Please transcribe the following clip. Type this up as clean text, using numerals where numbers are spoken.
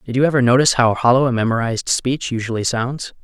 Did you ever notice how hollow a memorized speech usually sounds?